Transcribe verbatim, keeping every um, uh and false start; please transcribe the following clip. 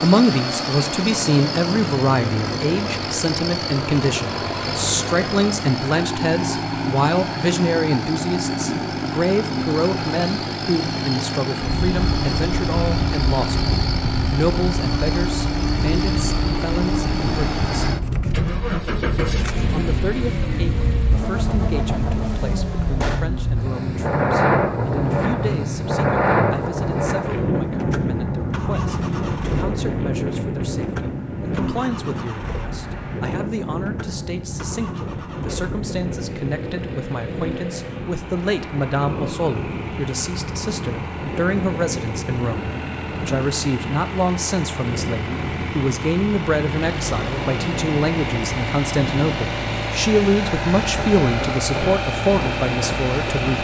Among these was to be seen every variety of age, sentiment, and condition, striplings and blanched heads, wild, visionary enthusiasts, brave, heroic men who, in the struggle for freedom, had ventured all and lost all, nobles and beggars, bandits, felons, and brigands. On the thirtieth of April, the first engagement took place between the French and Roman troops, and in a few days subsequently I visited several of my countrymen at their request, to concert measures for their safety. In compliance with your request, I have the honor to state succinctly the circumstances connected with my acquaintance with the late Madame Ossolo, your deceased sister, during her residence in Rome, which I received not long since from this lady, who was gaining the bread of an exile by teaching languages in Constantinople. She alludes with much feeling to the support afforded by Miss Fuller to the